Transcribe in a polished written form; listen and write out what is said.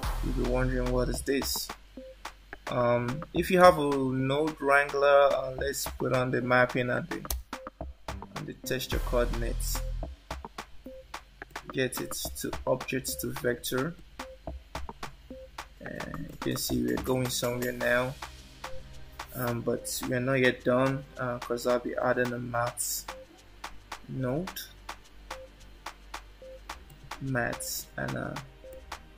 you'll be wondering what is this. If you have a node wrangler, let's put on the mapping and the texture coordinates. Get it to object to vector, and you can see we're going somewhere now, but we're not yet done because I'll be adding a maths node, and